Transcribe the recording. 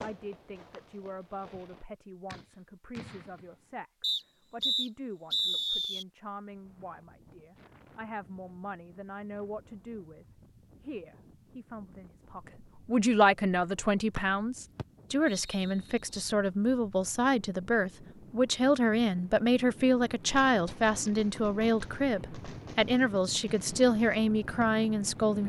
I did think that you were above all the petty wants and caprices of your sex. But if you do want to look pretty and charming, why, my dear, I have more money than I know what to do with. Here, he fumbled in his pocket. Would you like another 20 pounds? Stewardess came and fixed a sort of movable side to the berth, which held her in, but made her feel like a child fastened into a railed crib. At intervals she could still hear Amy crying and scolding